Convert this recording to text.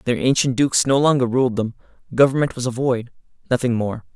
Their ancient dukes no longer ruled them. Government was a void, nothing more.